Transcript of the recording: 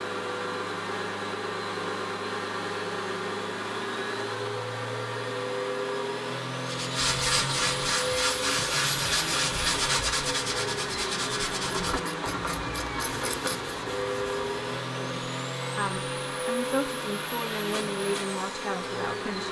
I'm so to implore your name and leaving Martell without finishing